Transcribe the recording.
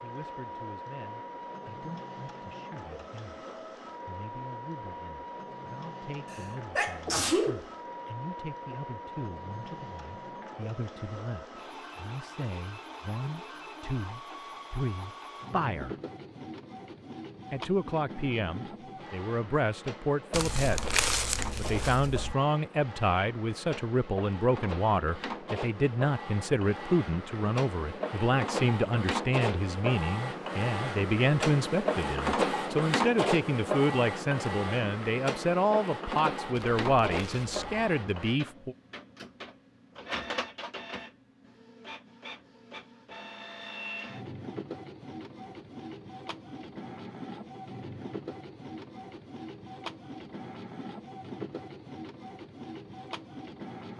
He whispered to his men, "I don't like to shoot at him. There may be a ruble in it, but I'll take the middle finger, and you take the other two, one to the right, the other to the left. I say 1, 2, 3, fire!" At 2:00 p.m., they were abreast of Port Phillip Head, but they found a strong ebb tide with such a ripple and broken water that they did not consider it prudent to run over it. The blacks seemed to understand his meaning, and they began to inspect the dinner. So instead of taking the food like sensible men, they upset all the pots with their waddies and scattered the beef.